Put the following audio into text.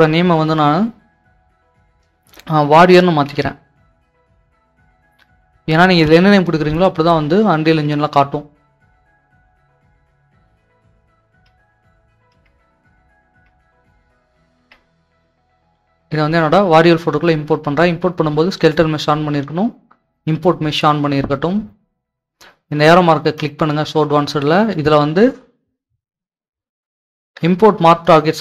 நேமை வந்து நான் வாரியர்னு மாற்றிக்கிறேன். ஏன்னா நீங்கள் இதில் என்ன நேம் கொடுக்குறீங்களோ அப்படி தான் வந்து அன்ரியல் என்ஜினில் காட்டும். இதை வந்து என்னோட வாரியர் ஃபோட்டோக்குள்ளே இம்போர்ட் பண்ணுறேன். இம்போர்ட் பண்ணும்போது ஸ்கெல்டன் மெஷ் ஆன் பண்ணியிருக்கணும். Import mesh on பண்ணியிருக்கட்டும். இந்த ஏரோ மார்க்கை கிளிக் பண்ணுங்கள் ஷோ அட்வான்ஸ்டில். இதில் வந்து இம்போர்ட் மார்க் டார்கெட்ஸ்